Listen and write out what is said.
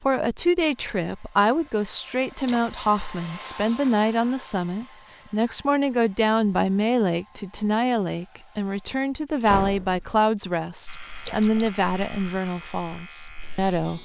For a 2-day trip, I would go straight to Mount Hoffman, spend the night on the summit, next morning go down by May Lake to Tenaya Lake, and return to the valley by Cloud's Rest and the Nevada and Vernal Falls Meadow.